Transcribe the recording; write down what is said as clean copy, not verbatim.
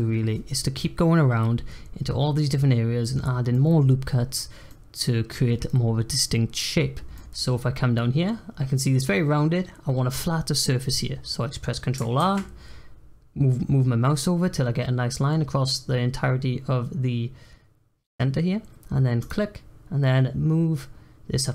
really is to keep going around into all these different areas and add in more loop cuts to create more of a distinct shape. So if I come down here, I can see it's very rounded. I want a flatter surface here, so I just press Ctrl R, move my mouse over till I get a nice line across the entirety of the center here, and then click, and then move this up